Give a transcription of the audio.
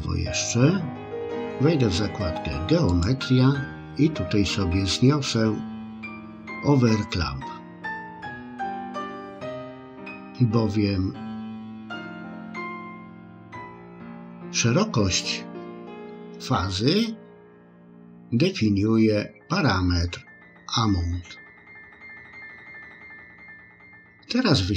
To jeszcze wejdę w zakładkę Geometria i tutaj sobie zniosę Overclamp, bowiem szerokość fazy definiuje parametr Amount. Teraz